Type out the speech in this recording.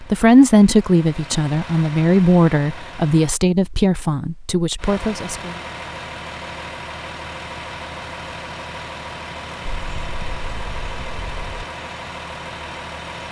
The friends then took leave of each other on the very border of the estate of Pierrefonds, to which Porthos escorted.